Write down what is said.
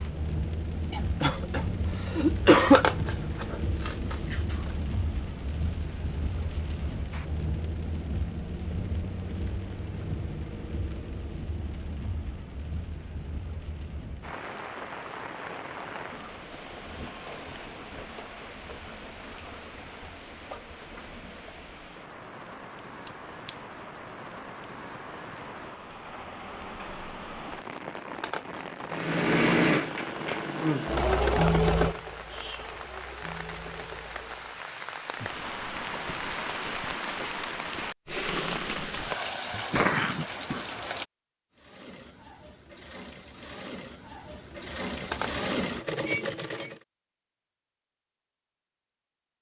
(no speech)